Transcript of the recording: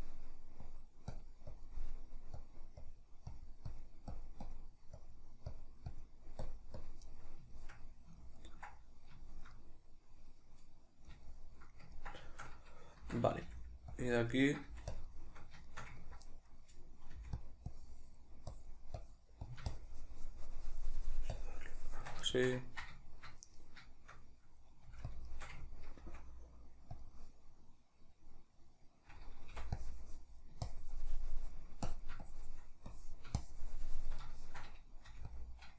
Vale, y de aquí así.